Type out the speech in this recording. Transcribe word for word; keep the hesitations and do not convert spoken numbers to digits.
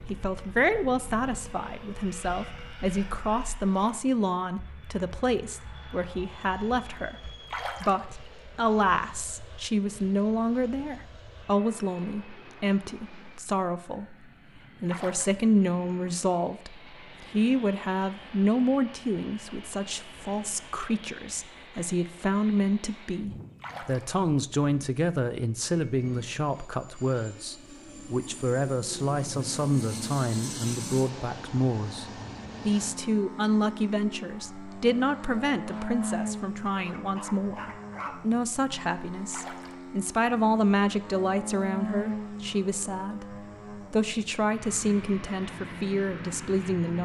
He felt very well satisfied with himself as he crossed the mossy lawn to the place where he had left her. But, alas, she was no longer there. All was lonely, empty, sorrowful, and the forsaken gnome resolved he would have no more dealings with such false creatures as he had found men to be. Their tongues joined together in syllabing the sharp-cut words, which forever slice asunder time and the broad-backed moors. These two unlucky ventures did not prevent the princess from trying once more. No such happiness. In spite of all the magic delights around her, she was sad, though she tried to seem content for fear of displeasing the gnome.